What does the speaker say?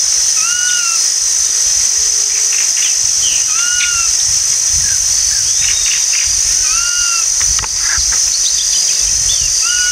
(no speech)